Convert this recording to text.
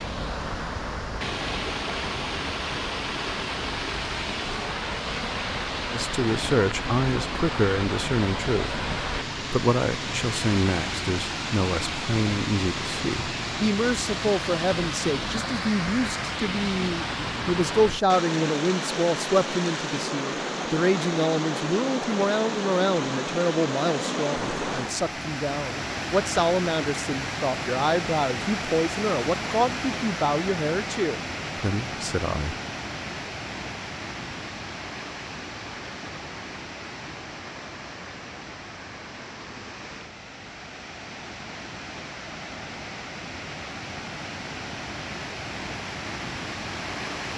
As to research, I is quicker in discerning truth. But what I shall say next is no less plain and easy to see. Be merciful, for heaven's sake, just as you used to be. He was still shouting when a wind squall swept him into the sea. The raging elements whirled him around and around in a terrible maelstrom and sucked him down. What salamander did you crop your eyebrows, you poisoner? What god did you bow your hair to? Then said I,